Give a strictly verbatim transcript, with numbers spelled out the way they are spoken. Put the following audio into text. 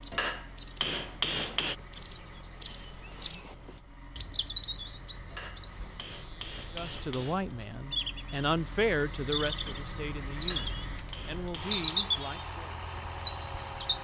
Just to the white man and unfair to the rest of the state in the Union, and will be like